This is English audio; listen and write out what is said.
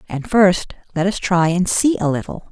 And first, let us try and see a little.